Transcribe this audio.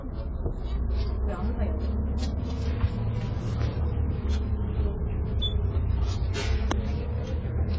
(no speech)